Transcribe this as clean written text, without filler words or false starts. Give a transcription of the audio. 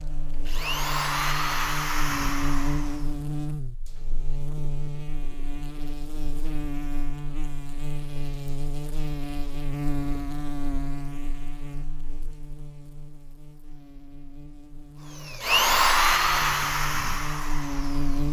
(no speech)